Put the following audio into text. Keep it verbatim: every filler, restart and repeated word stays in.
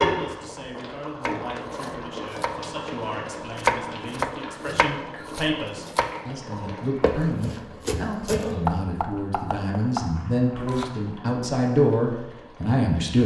Needless to say, regardless of why the true British are, for such you are, explained Mister B, the expression papers. Raskolnikov looked kindly out, nodded towards the diamonds and then towards the outside door, and I understood.